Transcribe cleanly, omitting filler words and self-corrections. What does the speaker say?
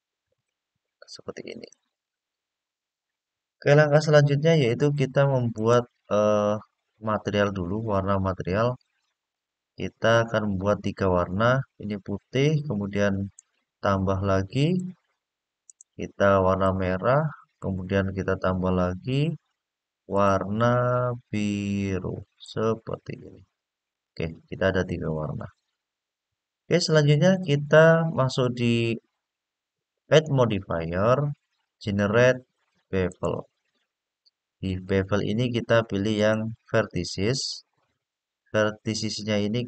seperti ini. Oke, langkah selanjutnya yaitu kita membuat material dulu, warna material. Kita akan membuat 3 warna, ini putih, kemudian tambah lagi, kita warna merah, kemudian kita tambah lagi warna biru, seperti ini. Oke, kita ada 3 warna. Oke, selanjutnya kita masuk di add modifier, generate bevel. Di bevel ini kita pilih yang vertices. Verticesnya ini